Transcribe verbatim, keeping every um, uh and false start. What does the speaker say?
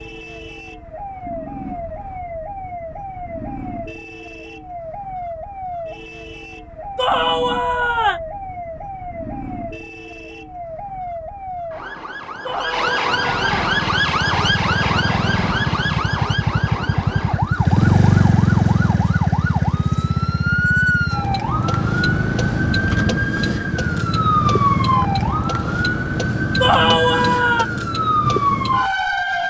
Boa! Boa!